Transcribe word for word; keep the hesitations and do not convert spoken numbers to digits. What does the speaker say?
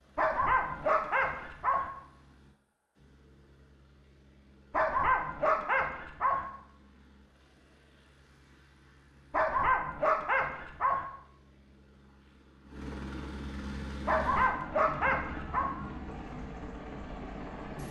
(no speech)